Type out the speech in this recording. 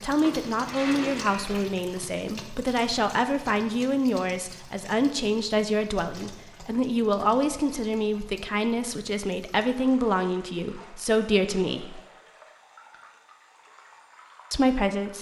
Tell me that not only your house will remain the same, but that I shall ever find you and yours as unchanged as your dwelling, and that you will always consider me with the kindness which has made everything belonging to you so dear to me. To my presence,